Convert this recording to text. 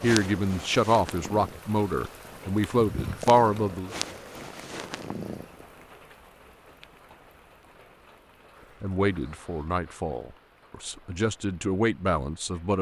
Here, Gibbon shut off his rocket motor, and we floated far above the... and waited for nightfall, adjusted to a weight balance of but